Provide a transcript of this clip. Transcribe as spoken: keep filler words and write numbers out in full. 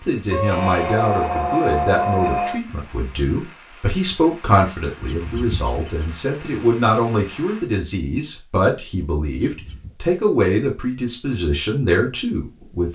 said to him, "I doubt of the good that mode of treatment would do." But he spoke confidently of the result and said that it would not only cure the disease, but, he believed, take away the predisposition thereto.